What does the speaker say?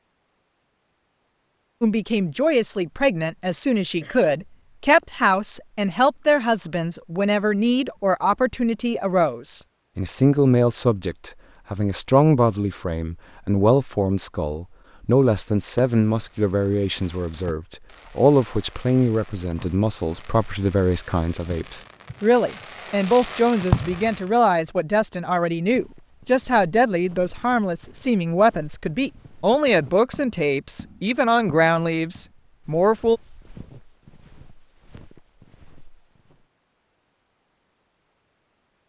who became joyously pregnant as soon as she could, kept house and helped their husbands whenever need or opportunity arose. In a single male subject, having a strong bodily frame and well-formed skull, no less than 7 muscular variations were observed, all of which plainly represented muscles proper to the various kinds of apes. Really, and both Joneses began to realize what Destin already knew, just how deadly those harmless-seeming weapons could be. Only at books and tapes, even on ground leaves, more fool...